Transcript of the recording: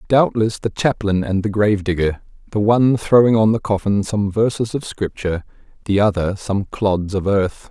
Doubtless the chaplain and the gravedigger, the one throwing on the coffin some verses of Scripture, the other some clods of earth.